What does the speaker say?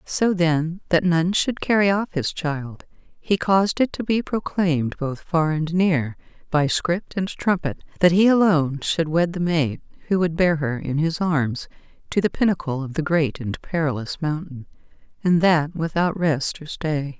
So then, that none should carry off his child, he caused it to be proclaimed both far and near, by script and trumpet, that he alone should wed the maid, who would bear her in his arms, to the pinnacle of the great and perilous mountain, and that without rest or stay.